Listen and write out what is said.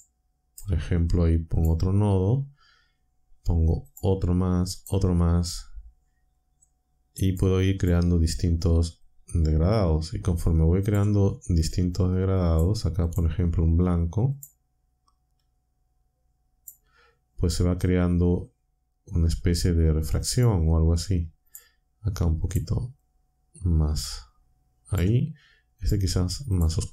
Por ejemplo, ahí pongo otro nodo, pongo otro más, y puedo ir creando distintos degradados. Y conforme voy creando distintos degradados, acá por ejemplo un blanco, pues se va creando una especie de refracción o algo así. Acá un poquito más. Ahí, este quizás más oscuro.